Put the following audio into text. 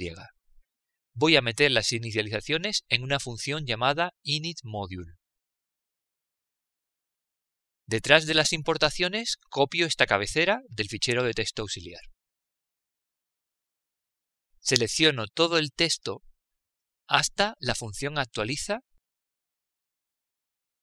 griega. Voy a meter las inicializaciones en una función llamada initModule. Detrás de las importaciones copio esta cabecera del fichero de texto auxiliar. Selecciono todo el texto hasta la función actualiza